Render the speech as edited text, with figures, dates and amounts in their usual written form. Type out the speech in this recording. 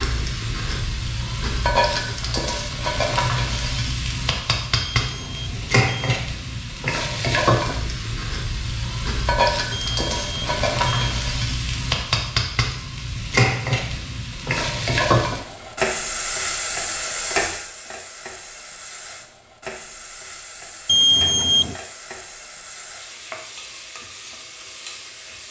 (no speech)